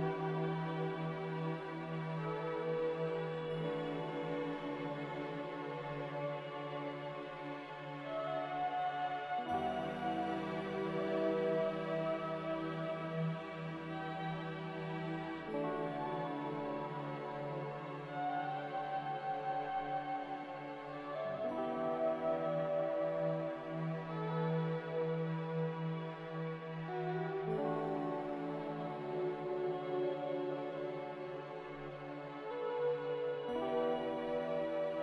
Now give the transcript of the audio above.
(no speech)